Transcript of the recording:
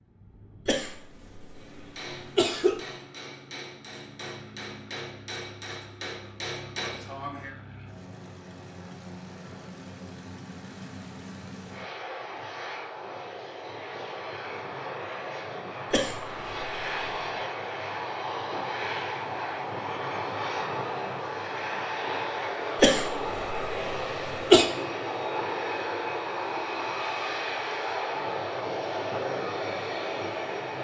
Tom here.